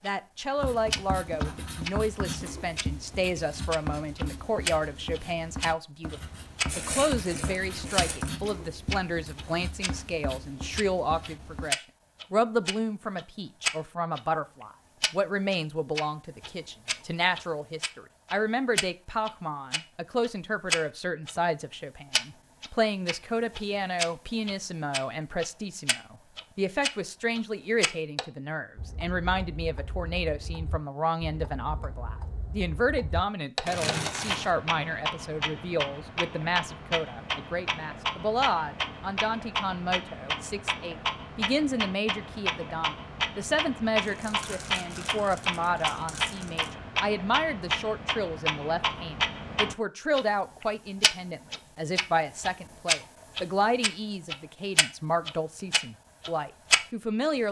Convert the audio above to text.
That cello-like Largo with its noiseless suspension stays us for a moment in the courtyard of Chopin's House Beautiful. The close is very striking, full of the splendors of glancing scales and shrill octave progression. Rub the bloom from a peach or from a butterfly. What remains will belong to the kitchen, to natural history. I remember de Pachmann, a close interpreter of certain sides of Chopin, playing this coda piano, pianissimo, and prestissimo. The effect was strangely irritating to the nerves, and reminded me of a tornado seen from the wrong end of an opera glass. The inverted dominant pedal in the C-sharp minor episode reveals, with the massive coda, a great master. The ballade, Andante con moto, 6/8, begins in the major key of the dominant. The 7th measure comes to a stand before a fermata on C major. I admired the short trills in the left hand, which were trilled out quite independently, as if by a second player. The gliding ease of the cadence marked dolcissimo flight. To familiar